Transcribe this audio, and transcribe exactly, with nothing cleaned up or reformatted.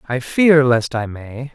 I fear lest I may.